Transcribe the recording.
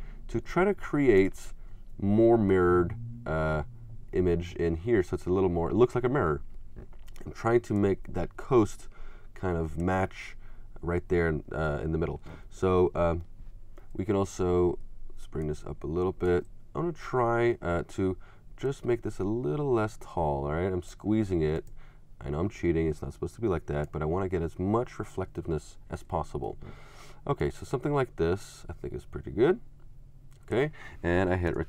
to try to create more mirrored image in here, so it's a little more, it looks like a mirror. I'm trying to make that coast kind of match right there in the middle. So we can also, let's bring this up a little bit. I'm going to try to just make this a little less tall, all right? I'm squeezing it. I know I'm cheating, it's not supposed to be like that, but I want to get as much reflectiveness as possible. Okay, so something like this I think is pretty good. Okay, and I hit return.